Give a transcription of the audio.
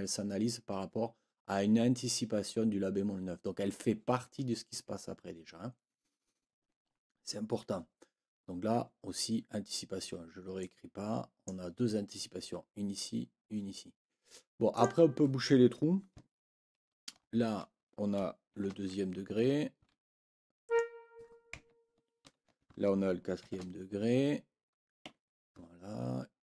elle s'analyse par rapport à une anticipation du La bémol 9. Donc elle fait partie de ce qui se passe après déjà. Hein. C'est important. Donc là aussi, anticipation. Je ne le réécris pas. On a deux anticipations. Une ici, une ici. Bon, après on peut boucher les trous. Là, on a le 2e degré. Là, on a le 4e degré. Voilà.